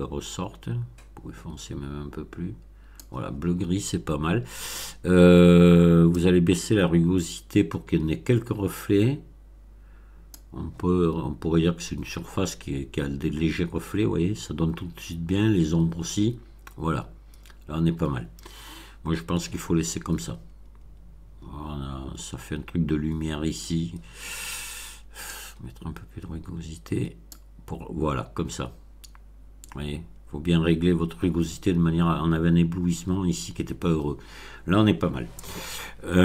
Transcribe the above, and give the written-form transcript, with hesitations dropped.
ressortent. Vous pouvez foncer même un peu plus. Voilà, bleu-gris, c'est pas mal. Vous allez baisser la rugosité pour qu'il y en ait quelques reflets. On pourrait dire que c'est une surface qui a des légers reflets, vous voyez, ça donne tout de suite bien, les ombres aussi. Voilà, là on est pas mal. Moi je pense qu'il faut laisser comme ça. Voilà, ça fait un truc de lumière ici. Mettre un peu plus de rugosité. Voilà, comme ça. Vous voyez, il faut bien régler votre rugosité de manière à en avoir un éblouissement ici qui n'était pas heureux. Là on est pas mal.